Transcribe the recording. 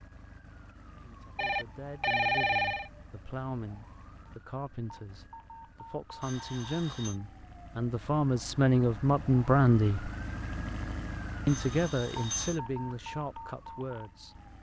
The dead and the living, the ploughmen, the carpenters, the fox-hunting gentlemen, and the farmers smelling of mutton brandy, in together in syllabing the sharp-cut words.